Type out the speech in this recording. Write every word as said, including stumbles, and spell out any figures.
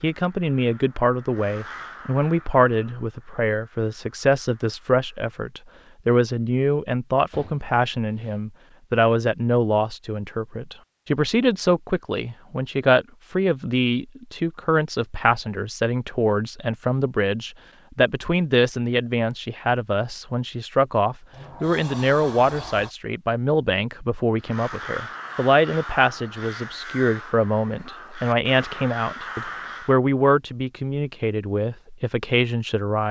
He accompanied me a good part of the way, and when we parted with a prayer for the success of this fresh effort, there was a new and thoughtful compassion in him that I was at no loss to interpret. She proceeded so quickly when she got free of the two currents of passengers setting towards and from the bridge, that between this and the advance she had of us when she struck off, we were in the narrow waterside street by Millbank before we came up with her. The light in the passage was obscured for a moment, and my aunt came out, where we were to be communicated with if occasion should arise.